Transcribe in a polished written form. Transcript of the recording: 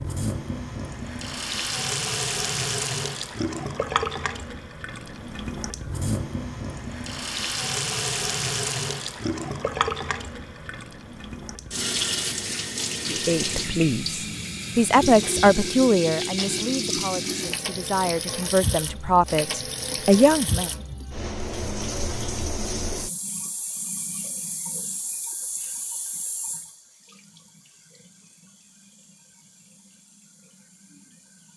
Please. These epochs are peculiar and mislead the politicians who desire to convert them to profit. A young man.